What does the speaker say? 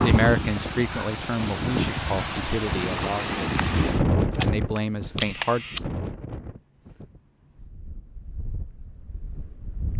The Americans frequently term what we should call cupidity a logic, and they blame as faint-heartedness